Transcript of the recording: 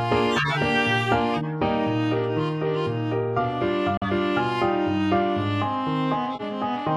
(no speech)